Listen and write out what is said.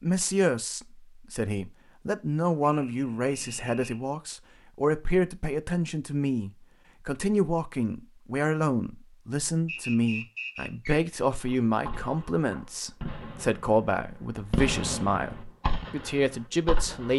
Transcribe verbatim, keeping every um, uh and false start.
"Messieurs," said he, "let no one of you raise his head as he walks, or appear to pay attention to me. Continue walking. We are alone. Listen to me." "I beg to offer you my compliments," said Colbert with a vicious smile. "Good here to gibbet, lady